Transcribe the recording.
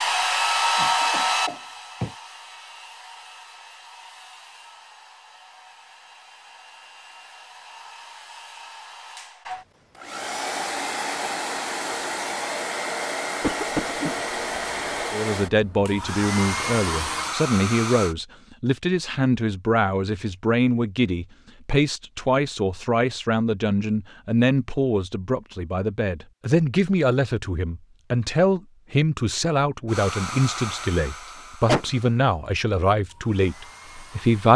There was a dead body to be removed earlier. Suddenly he arose, lifted his hand to his brow as if his brain were giddy, paced twice or thrice round the dungeon, and then paused abruptly by the bed. "Then give me a letter to him, and tell him to sell out without an instant's delay. Perhaps even now I shall arrive too late. If he